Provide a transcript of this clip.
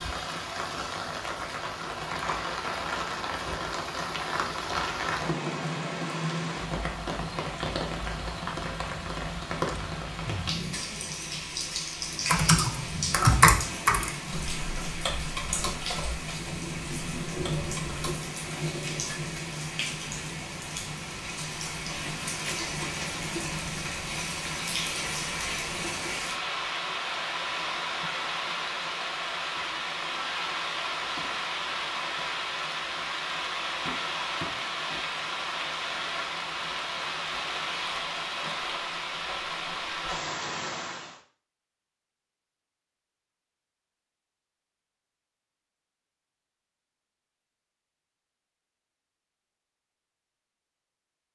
(no speech)